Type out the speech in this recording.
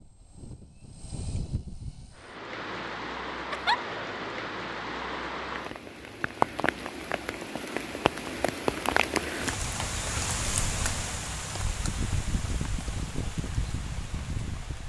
(no speech)